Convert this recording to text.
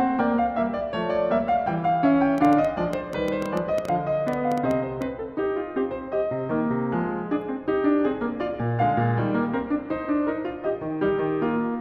(no speech)